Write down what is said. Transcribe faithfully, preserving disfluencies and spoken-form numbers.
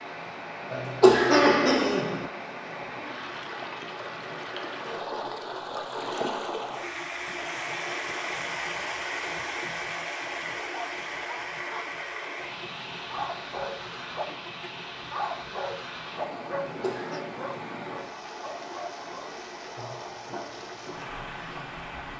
(no speech)